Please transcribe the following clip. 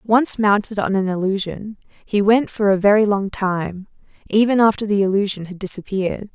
Once mounted on an illusion, he went for a very long time, even after the illusion had disappeared.